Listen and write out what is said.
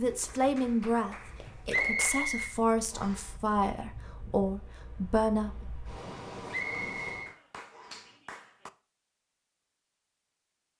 With its flaming breath, it could set a forest on fire or burn up